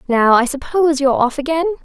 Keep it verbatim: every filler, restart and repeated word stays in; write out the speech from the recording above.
Now, I suppose you're off again?